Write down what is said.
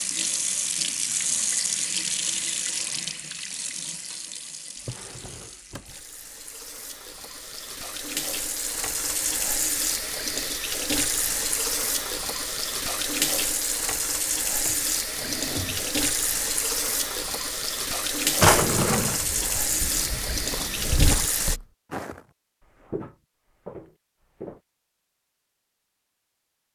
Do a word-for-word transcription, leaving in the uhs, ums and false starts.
(no speech)